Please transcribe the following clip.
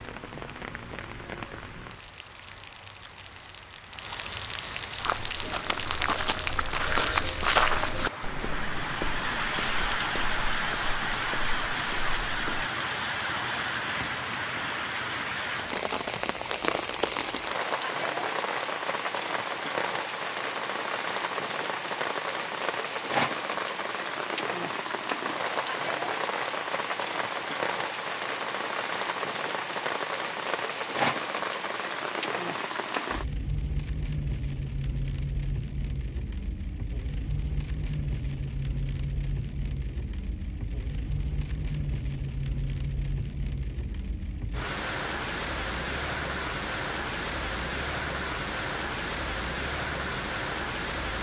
(no speech)